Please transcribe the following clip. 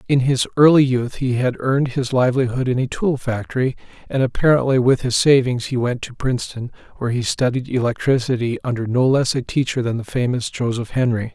In his early youth, he had earned his livelihood in a tool factory, and apparently with his savings he went to Princeton, where he studied electricity under no less a teacher than the famous Joseph Henry.